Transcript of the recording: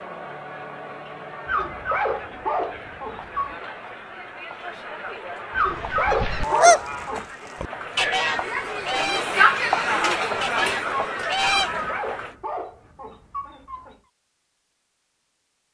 (no speech)